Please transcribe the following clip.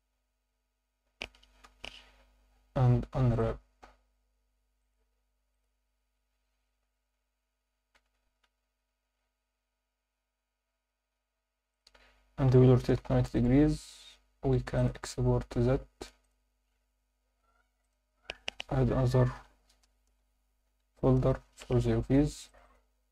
and unwrap. And we will rotate 90 degrees. We can export that, add other folder for the UVs.